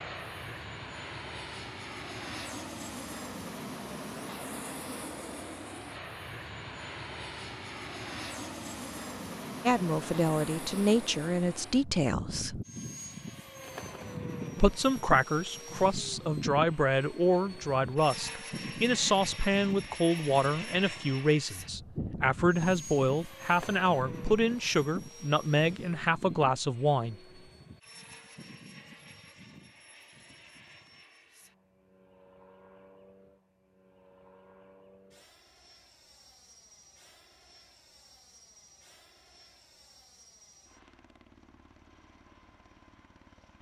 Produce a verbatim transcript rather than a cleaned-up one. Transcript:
Admirable fidelity to nature and its details. Put some crackers, crusts of dry bread or dried rusk, in a saucepan with cold water and a few raisins. After it has boiled half an hour, put in sugar, nutmeg, and half a glass of wine.